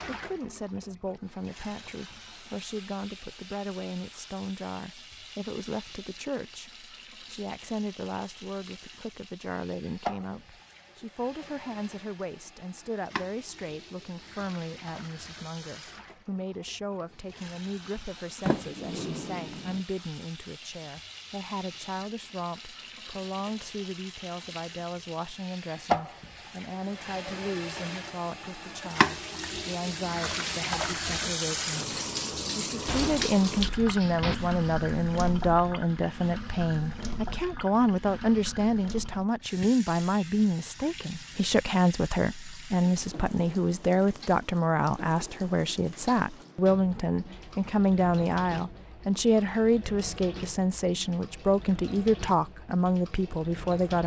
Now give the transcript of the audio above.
"We couldn't," said Mrs. Bolton from the pantry, where she had gone to put the bread away in its stone jar, "if it was left to the church." She accented the last word with the click of the jar lid, and came out. She folded her hands at her waist, and stood up very straight, looking firmly at Mrs. Munger, who made a show of taking a new grip of her senses as she sank unbidden into a chair. They had a childish romp, prolonged through the details of Idella's washing and dressing, and Annie tried to lose, in her frolic with the child, the anxieties that had beset her waking. She succeeded in confusing them with one another in one dull, indefinite pain. "I can't go on without understanding just how much you mean by my being mistaken." He shook hands with her, and Mrs. Putney, who was there with Dr. Morrell, asked her where she had sat. Wilmington, in coming down the aisle, and she had hurried to escape the sensation which broke into eager talk among the people before they got